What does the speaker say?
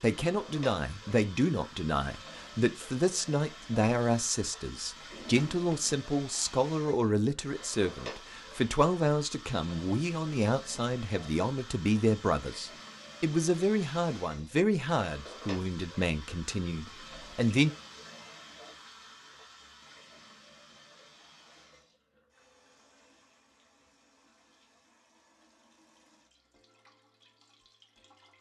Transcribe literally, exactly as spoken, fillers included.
They cannot deny, they do not deny, that for this night they are our sisters, gentle or simple, scholar or illiterate servant. For twelve hours to come, we on the outside have the honour to be their brothers. It was a very hard one, very hard, the wounded man continued, and then